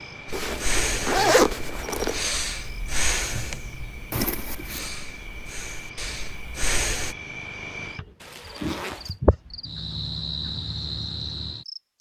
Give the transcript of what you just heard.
(no speech)